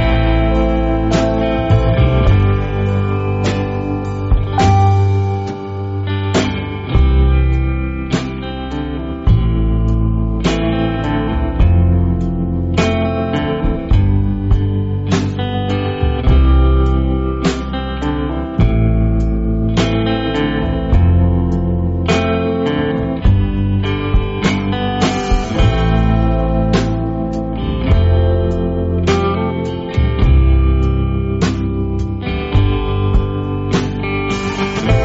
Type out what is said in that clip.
(no speech)